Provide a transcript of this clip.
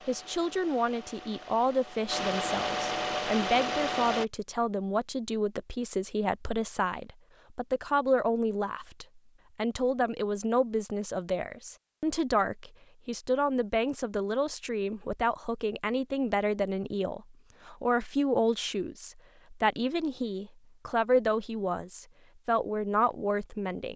His children wanted to eat all the fish themselves, and begged their father to tell them what to do with the pieces he had put aside; but the cobbler only laughed, and told them it was no business of theirs. Into the dark he stood on the banks of the little stream without hooking anything better than an eel, or a few old shoes, that even he, clever though he was, felt were not worth mending.